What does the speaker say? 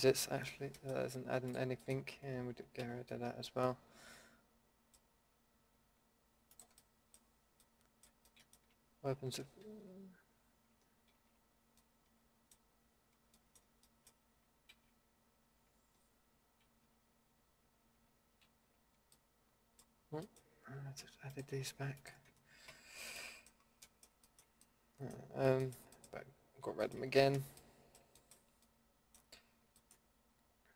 This actually doesn't add in anything, and we get rid of that as well. Weapons of I just added these back. But got rid of them again.